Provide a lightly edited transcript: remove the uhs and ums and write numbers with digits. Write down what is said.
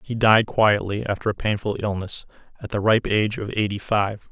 He died quietly after a painful illness at the ripe age of 85.